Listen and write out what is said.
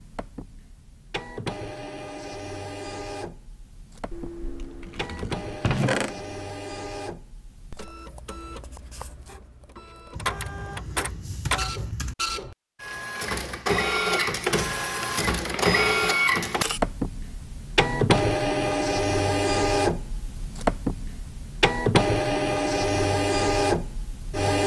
(no speech)